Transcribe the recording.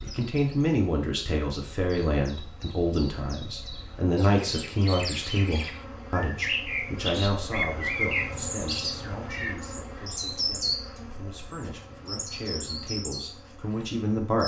It contained many wondrous tales of fairyland and olden times, and the knights of King Arthur's Table. The cottage, which I now saw, was built of the stems of small trees set closely together, and was furnished with rough chairs and tables, from which even the bark